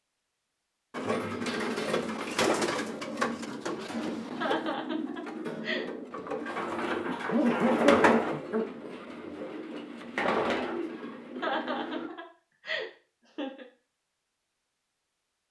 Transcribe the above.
(no speech)